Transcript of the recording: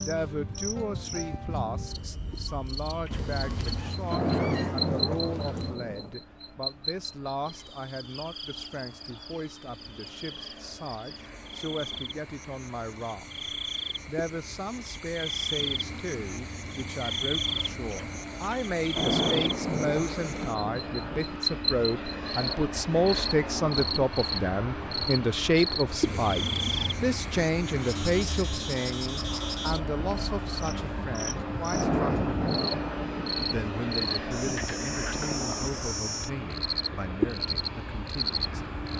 There were 2 or 3 flasks, some large bags of shot, and a roll of lead, but this last I had not the strength to hoist up to the ship's side so as to get it on my raft. There were some spare sails too, which I brought ashore. I made the stakes close and tight with bits of rope, and put small sticks on the top of them, in the shape of spikes. This change in the face of things, and the loss of such a friend, quite struck me dumb. Then, when they were permitted to entertain the hope of obtaining, by merit, a continuance,